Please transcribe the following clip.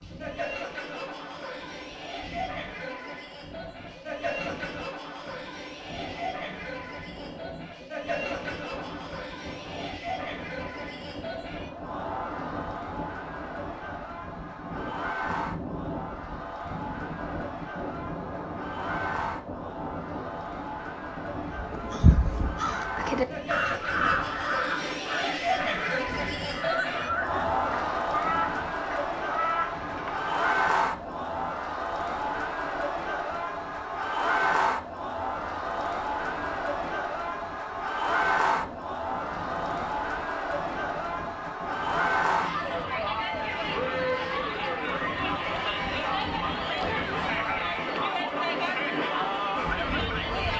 Okay,